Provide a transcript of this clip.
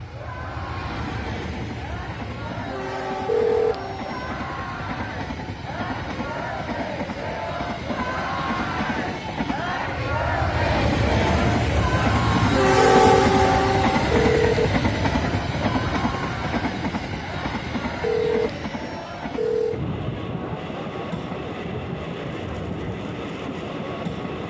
(no speech)